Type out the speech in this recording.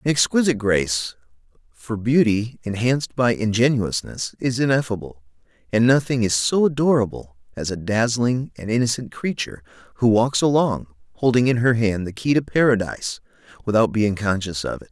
Exquisite grace, for beauty enhanced by ingenuousness, is ineffable, and nothing is so adorable as a dazzling and innocent creature who walks along, holding in her hand the key to paradise, without being conscious of it.